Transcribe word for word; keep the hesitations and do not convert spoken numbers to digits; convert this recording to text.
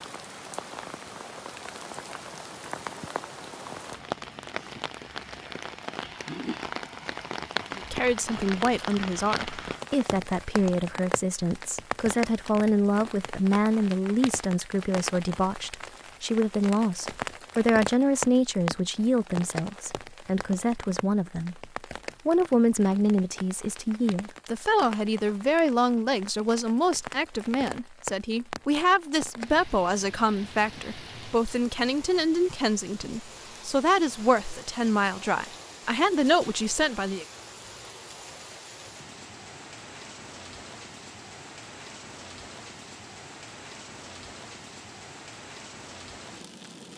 He carried something white under his arm. If at that period of her existence, Cosette had fallen in love with a man in the least unscrupulous or debauched, she would have been lost, for there are generous natures which yield themselves, and Cosette was one of them. One of woman's magnanimities is to yield. The fellow had either very long legs or was a most active man, said he. We have this Beppo as a common factor, both in Kennington and in Kensington, so that is worth a ten-mile drive. I had the note which you sent by the...